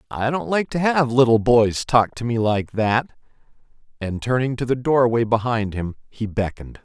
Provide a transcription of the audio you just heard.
I don't like to have little boys talk to me like that." And turning to the doorway behind him, he beckoned.